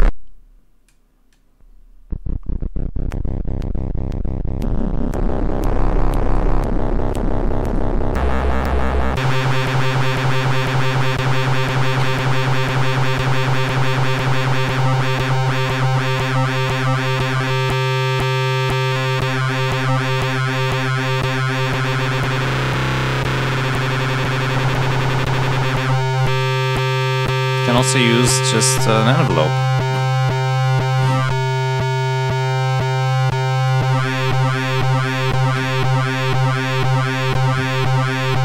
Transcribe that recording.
Can also use just an envelope.